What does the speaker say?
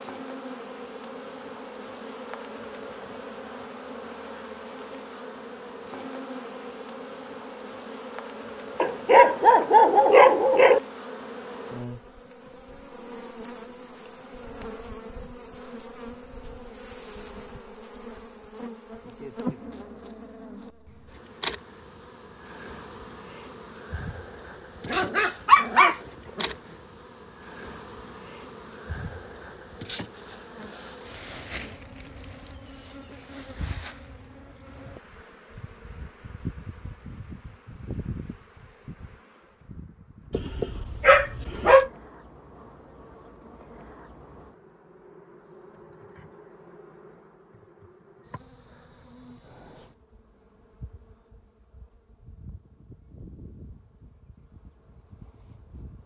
(no speech)